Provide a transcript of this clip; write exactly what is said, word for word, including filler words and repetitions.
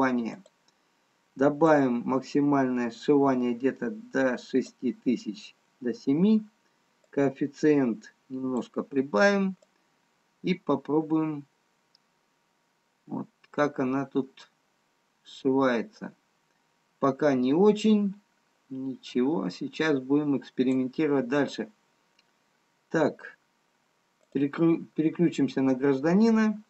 сшивание. Добавим максимальное сшивание где-то до шести тысяч, до семи. Коэффициент немножко прибавим. И попробуем, вот как она тут сшивается. Пока не очень. Ничего. Сейчас будем экспериментировать дальше. Так. Переключимся на гражданина.